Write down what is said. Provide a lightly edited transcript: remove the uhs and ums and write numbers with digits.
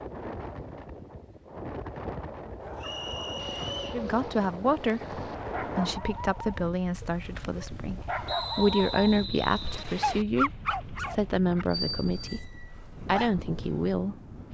We've got to have water. And she picked up the billy and started for the spring. Would your owner be apt to pursue you? Said a member of the committee. I don't think he will.